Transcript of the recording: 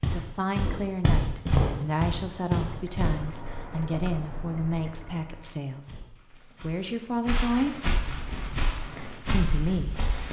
It's a fine clear night, and I shall set off betimes, and get in afore the Manx packet sails. Where's your father going?" "Into me."